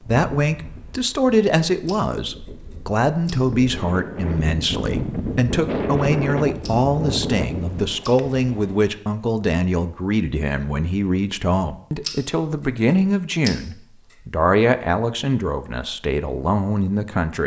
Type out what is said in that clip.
That wink, distorted as it was, gladdened Toby's heart immensely, and took away nearly all the sting of the scolding with which Uncle Daniel greeted him when he reached home. Until the beginning of June, Darya Alexandrovna stayed alone in the country.